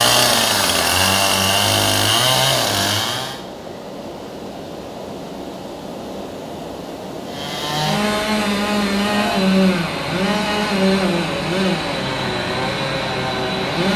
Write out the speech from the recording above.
(no speech)